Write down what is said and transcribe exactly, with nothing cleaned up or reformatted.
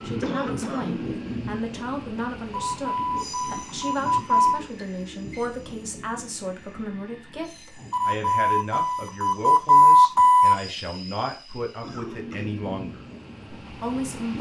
She did not explain, and the child would not have understood that she vouched for a special donation for the case as a sort of a commemorative gift. I have had enough of your willfulness, and I shall not put up with it any longer. Only some